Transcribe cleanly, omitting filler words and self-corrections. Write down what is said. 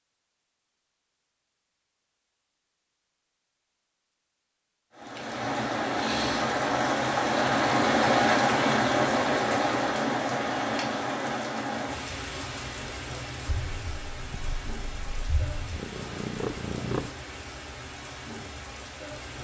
(no speech)